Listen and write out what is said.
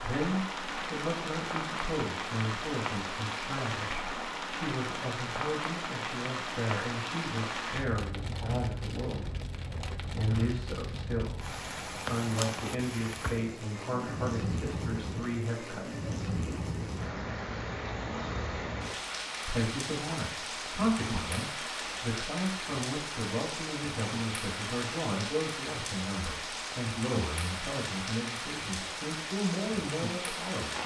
Then it was not to suppose when the poetry was childish. She was as intelligent as she was fair, and she was fairer than all the world, and is so still. Unlike the envious fate and hard-hearted sisters 3 have cut. Thank you for that. Consequently, the class from which the wealthy of the government churches are drawn grows less in number, and lower in intelligence and education, and still more and more in college.